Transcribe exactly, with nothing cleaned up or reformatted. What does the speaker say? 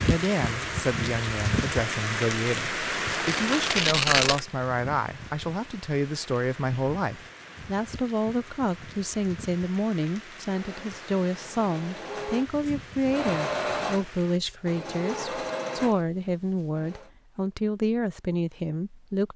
"Madame," said the young man, addressing Zobeida, "if you wish to know how I lost my right eye, I shall have to tell you the story of my whole life." Last of all, the cock who sings in the morning chanted his joyous song. "Think of your Creator, O foolish creatures!" Soared heavenward until the earth beneath him looked